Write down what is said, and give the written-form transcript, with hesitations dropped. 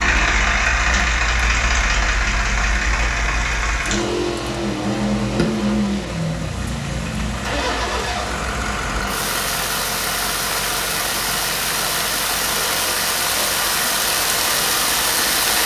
(no speech)